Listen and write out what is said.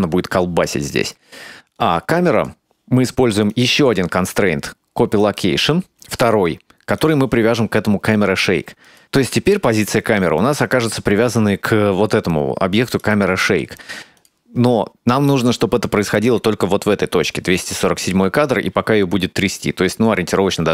она будет колбасить здесь. А камера, мы используем еще один constraint, copy location, второй, который мы привяжем к этому camera shake. То есть теперь позиция камеры у нас окажется привязанной к вот этому объекту camera shake. Но нам нужно, чтобы это происходило только вот в этой точке, 247 кадр, и пока ее будет трясти. То есть, ориентировочно